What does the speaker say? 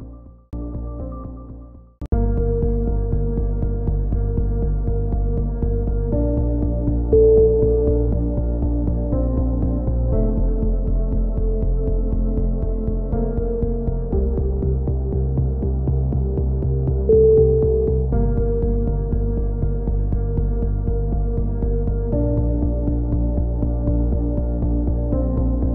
(no speech)